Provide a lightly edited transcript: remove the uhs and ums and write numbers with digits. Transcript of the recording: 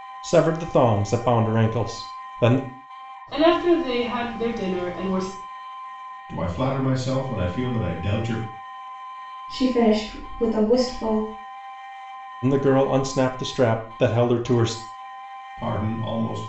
severed the thongs that bound her ankles. Then, and after they had their dinner and were... Do I flatter myself when I feel that I doubt your... She finished with a wistful... And the girl unsnapped the strap that held her to her... Pardon, almost